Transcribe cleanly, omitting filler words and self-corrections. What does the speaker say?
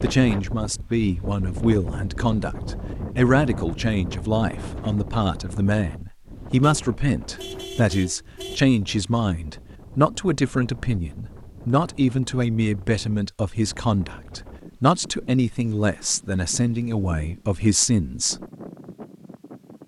The change must be one of will and conduct, a radical change of life on the part of the man. He must repent, that is, change his mind, not to a different opinion, not even to a mere betterment of his conduct, not to anything less than a sending away of his sins.